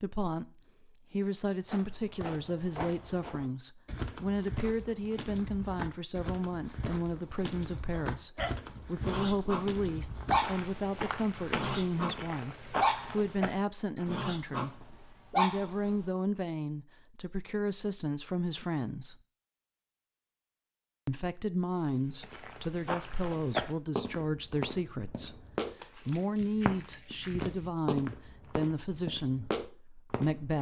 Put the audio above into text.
Dupont, he recited some particulars of his late sufferings, when it appeared that he had been confined for several months in one of the prisons of Paris, with little hope of release, and without the comfort of seeing his wife, who had been absent in the country, endeavoring, though in vain, to procure assistance from his friends. Infected minds to their deaf pillows will discharge their secrets. More needs she the divine than the physician. Macbeth.